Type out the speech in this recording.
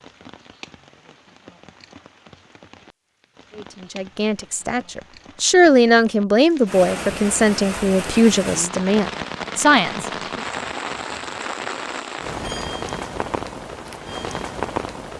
Great and gigantic stature. Surely none can blame the boy for consenting to a pugilist's demand. Science.